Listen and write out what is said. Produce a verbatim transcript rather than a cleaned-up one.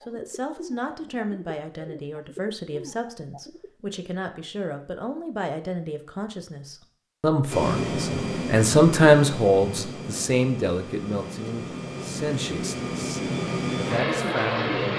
so that self is not determined by identity or diversity of substance, which it cannot be sure of, but only by identity of consciousness. Some forms, and sometimes holds the same delicate melting sentiousness. That is found in